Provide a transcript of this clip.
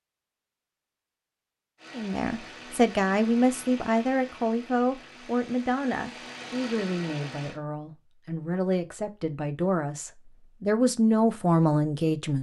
"In there," said Guy. "We must sleep either at Coliko or at Madonna." Eagerly made by Earl and readily accepted by Doris, there was no formal engagement.